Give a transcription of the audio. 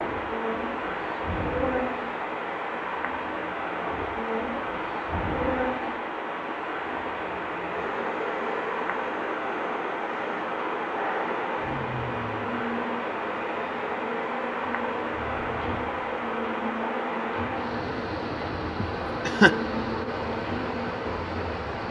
(no speech)